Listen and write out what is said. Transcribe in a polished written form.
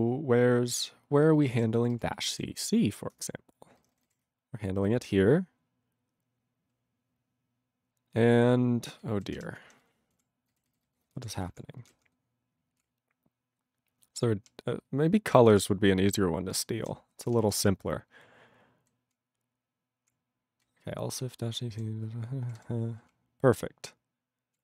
where are we handling dash C? C, for example. We're handling it here. And, oh dear. What is happening? So maybe colors would be an easier one to steal. It's a little simpler. Okay, else if dash C. Perfect.